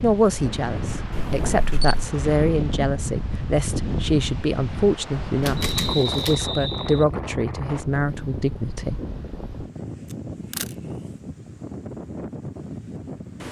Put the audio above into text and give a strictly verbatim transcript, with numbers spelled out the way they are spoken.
Nor was he jealous, except of that Caesarean jealousy, lest she should be unfortunate enough to cause a whisper derogatory to his marital dignity.